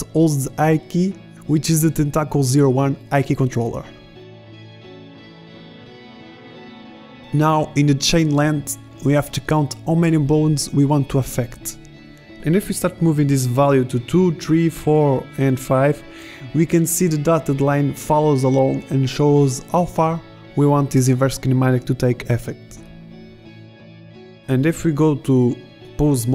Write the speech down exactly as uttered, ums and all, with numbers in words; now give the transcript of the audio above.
holds the I key, which is the Tentacle zero one I key controller. Now in the chain length we have to count how many bones we want to affect. And if we start moving this value to two, three, four and five, we can see the dotted line follows along and shows how far we want this inverse kinematic to take effect. And if we go to pose